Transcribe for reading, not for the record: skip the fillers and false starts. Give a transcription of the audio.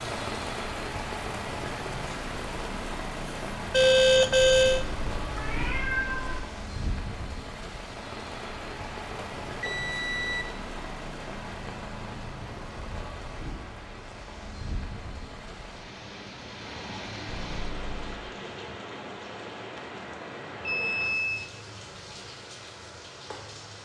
(no speech)